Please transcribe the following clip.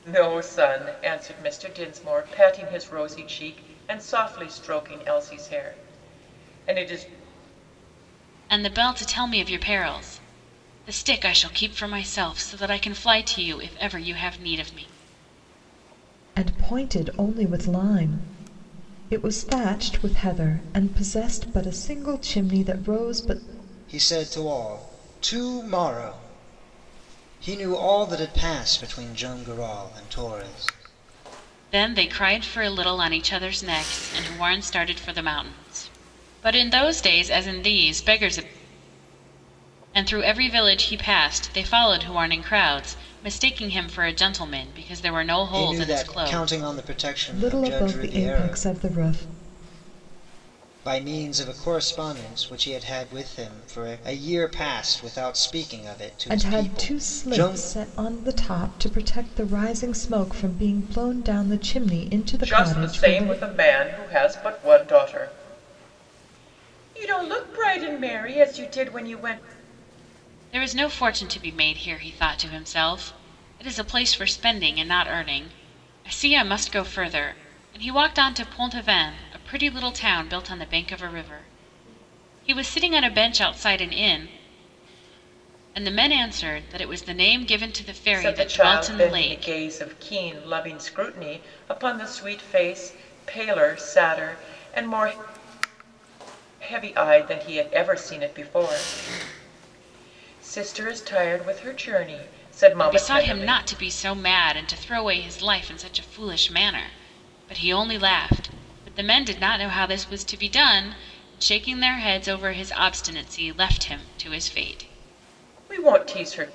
"No, son," answered Mr. Dinsmore, patting his rosy cheek and softly stroking Elsie's hair. "And the bell to tell me of your perils. The stick I shall keep for myself, so that I can fly to you if ever you have need of me." And pointed only with lime. It was thatched with heather, and possessed but a single chimney that rose but... He said to all, "To-morrow." He knew all that had passed between Joan Garral and Torres. Then they cried for a little on each other's necks, and Huarn started for the mountains. But in those days, as in these, beggars... And through every village he passed, they followed Huarn in crowds, mistaking him for a gentleman, because there were no holes in his clothes. Counting on the protection little of Judge above the apex of the roof, by means of a correspondence which he had had with him for a year past without speaking of it to his people, and had 2 slits set on the top to protect the rising smoke from being blown down the chimney into the cottage. Just the same with a man who has but one daughter. "You don't look bright and merry as you did when you went..." There is no fortune to be made here, he thought to himself. It is a place for spending and not earning. I see I must go further, and he walked on to Pont-Aven, a pretty little town built on the bank of a river. He was sitting on a bench outside an inn, and the men answered that it was the name given to the fairy that dwelt in the lake. A gaze of keen, loving scrutiny upon the sweet face, paler, sadder, and more heavy-eyed than he had ever seen it before. "Sister is tired with her journey," said Mamma, besought him not to be so mad and to throw away his life in such a foolish manner. But he only laughed. But the men did not know how this was to be done, and shaking their heads over his obstinacy, left him to his fate. "We won't tease her